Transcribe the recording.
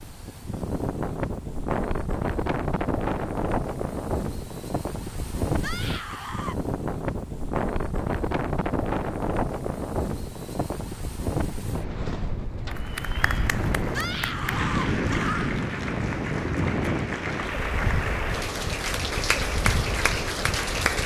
(no speech)